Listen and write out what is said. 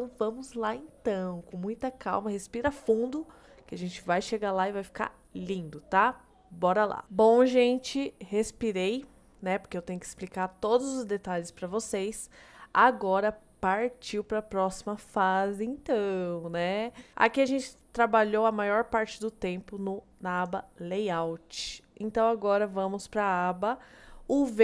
Vamos lá então, com muita calma, respira fundo, que a gente vai chegar lá e vai ficar lindo, tá? Bora lá. Bom, gente, respirei, né? Porque eu tenho que explicar todos os detalhes pra vocês. Agora, partiu para a próxima fase, então, né? Aqui a gente trabalhou a maior parte do tempo na aba Layout. Então, agora vamos para a aba UV